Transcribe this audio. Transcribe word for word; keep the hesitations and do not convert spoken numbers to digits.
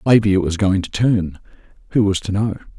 Maybe it was going to turn. Who was to know?